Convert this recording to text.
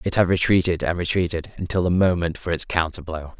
It had retreated and retreated until the moment for its counterblow.